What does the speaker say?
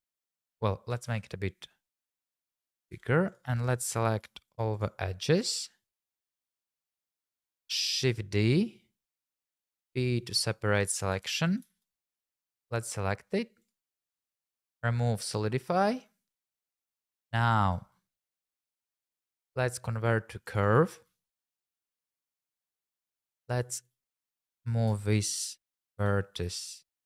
Well, let's make it a bit bigger and let's select all the edges. Shift D, P to separate selection. Let's select it. Remove solidify. Now, let's convert to curve. Let's move this vertex